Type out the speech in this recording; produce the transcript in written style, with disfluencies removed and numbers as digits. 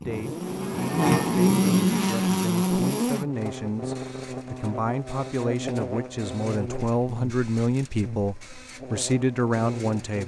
Date, representing 27 nations, the combined population of which is more than 1,200 million people, were seated around one table.